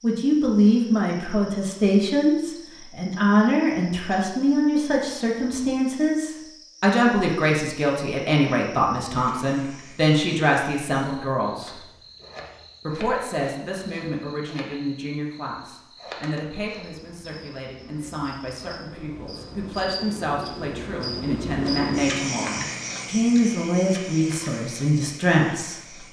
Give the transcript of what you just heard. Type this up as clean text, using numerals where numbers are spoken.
Would you believe my protestations and honor and trust me under such circumstances? I don't believe Grace is guilty at any rate, thought Miss Thompson. Then she addressed the assembled girls. Report says that this movement originated in the junior class, and that a paper has been circulated and signed by certain pupils who pledged themselves to play truant and attend the matinee tomorrow. Ken is the last resource in distress.